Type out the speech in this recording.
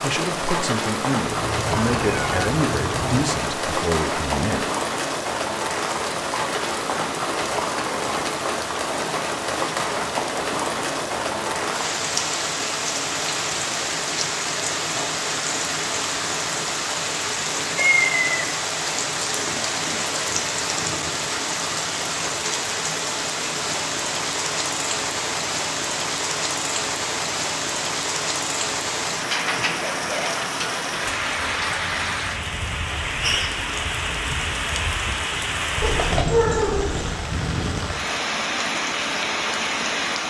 I should have put something in it to make it, at any rate, decent before we came in.